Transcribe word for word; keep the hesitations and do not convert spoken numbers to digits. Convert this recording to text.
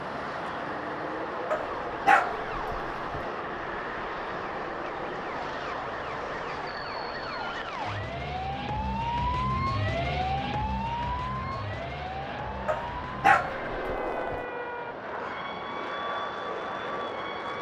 (no speech)